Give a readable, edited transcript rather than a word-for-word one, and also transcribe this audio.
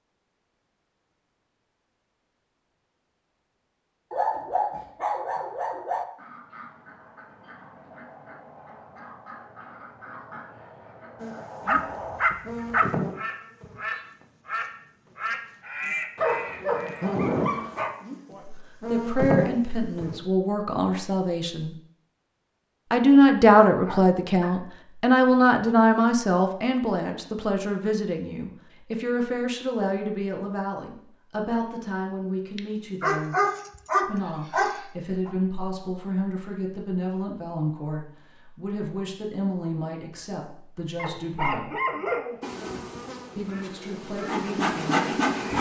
The prayer and penitence will work our salvation." "I do not doubt it," replied the Count, "and I will not deny myself and Blanche the pleasure of visiting you, if your affairs should allow you to be at La Vallée, about the time when we can meet you there." Binot, if it had been possible for him to forget the benevolent Valancourt, would have wished that Emily might accept the just Dupin. Even mixture of playful ridicule